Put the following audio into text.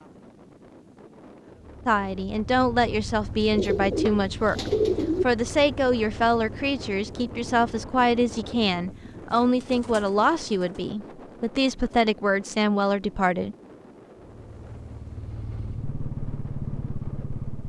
society, and don't let yourself be injured by too much work. For the sake of your fellow creatures, keep yourself as quiet as you can. Only think what a loss you would be. With these pathetic words, Sam Weller departed.